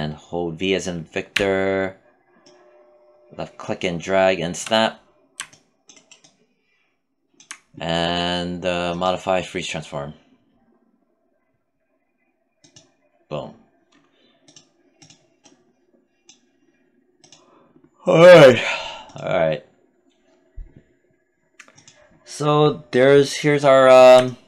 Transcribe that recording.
and hold V as in Victor. Left click and drag and snap. And modify freeze transform. Boom. Alright. So here's our